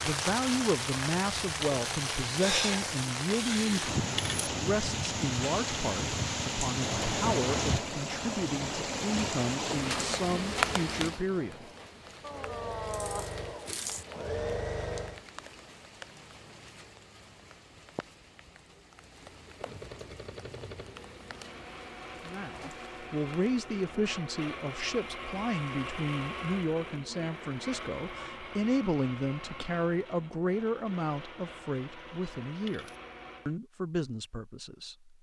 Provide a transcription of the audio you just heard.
The value of the massive wealth in possession and yielding income rests in large part upon its power of contributing to income in some future period. Will raise the efficiency of ships plying between New York and San Francisco, enabling them to carry a greater amount of freight within a year for business purposes.